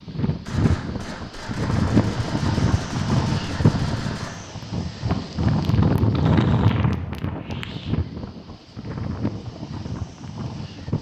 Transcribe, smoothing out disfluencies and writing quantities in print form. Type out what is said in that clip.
(no speech)